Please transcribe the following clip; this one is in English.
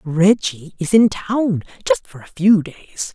Reggie is in town just for a few days.